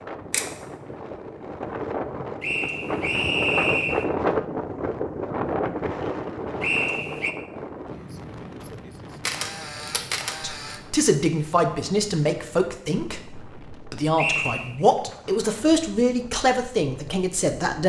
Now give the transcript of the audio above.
"'Tis a dignified business to make folk think." But the aunt cried, "What?" It was the first really clever thing the king had said that day.